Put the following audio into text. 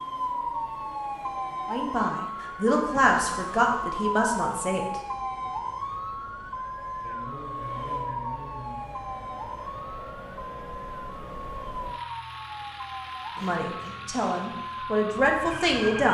By, little Klaus forgot that he must not say it. Money, tell him what a dreadful thing you've done.